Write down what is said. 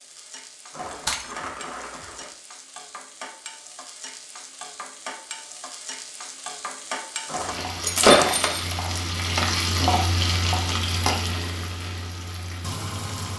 (no speech)